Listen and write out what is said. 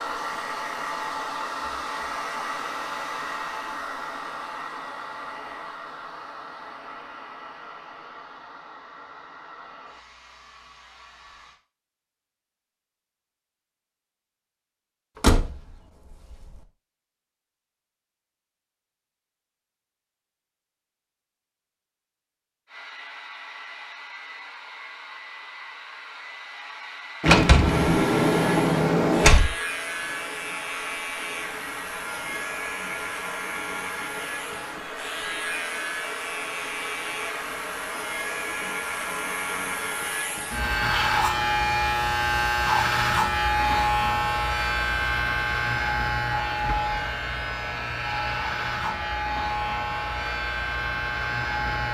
(no speech)